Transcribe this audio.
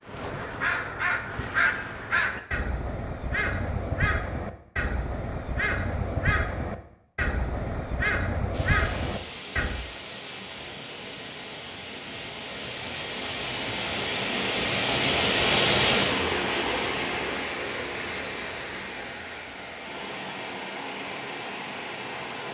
(no speech)